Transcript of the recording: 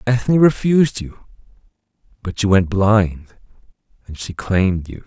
Ethne refused you, but you went blind, and she claimed you.